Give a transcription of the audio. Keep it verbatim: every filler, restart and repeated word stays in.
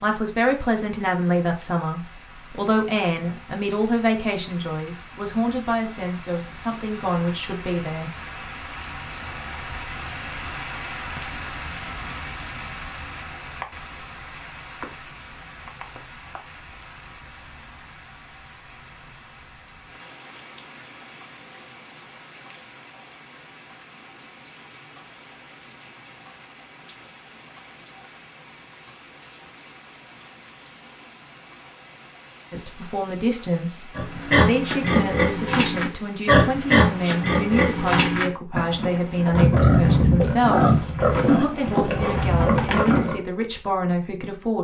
Life was very pleasant in Avonlea that summer, although Anne, amid all her vacation joys, was haunted by a sense of something gone which should be there. To perform the distance, and these six minutes were sufficient to induce twenty young men who knew the price of the equipage they had been unable to purchase themselves to put their horses in a gallop in order to see the rich foreigner who could afford